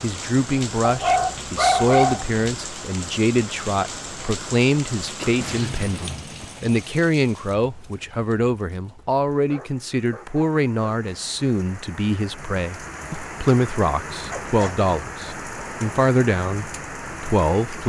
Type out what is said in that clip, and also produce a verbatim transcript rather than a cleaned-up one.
His drooping brush, his soiled appearance, and jaded trot proclaimed his fate impending, and the carrion crow, which hovered over him, already considered poor Reynard as soon to be his prey. Plymouth Rocks, twelve dollars. And farther down, twelve